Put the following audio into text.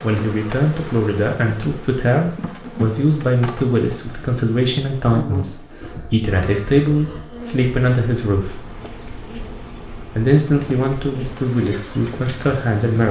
When he returned to Florida and Truth to Tell was used by Mr. Willis with consideration and kindness, eating at his table, sleeping under his roof, and instantly went to Mr. Willis to request her hand in marriage.